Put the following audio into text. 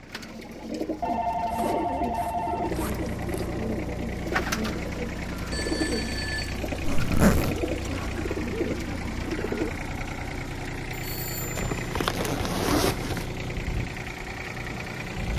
(no speech)